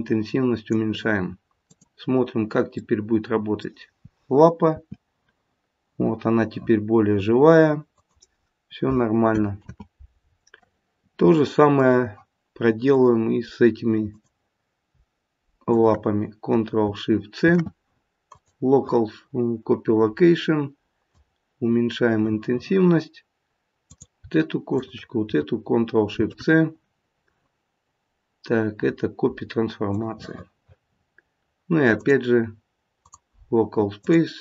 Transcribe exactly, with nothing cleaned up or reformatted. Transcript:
Интенсивность уменьшаем. Смотрим, как теперь будет работать лапа. Вот она теперь более живая. Все нормально. То же самое проделаем и с этими лапами. контрол-шифт-C. Local Copy Location. Уменьшаем интенсивность. Вот эту косточку, вот эту контрол-шифт-C. Так, это копи трансформация. Ну и опять же Local Space.